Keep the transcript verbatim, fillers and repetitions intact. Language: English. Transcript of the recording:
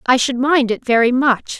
I should mind it very much.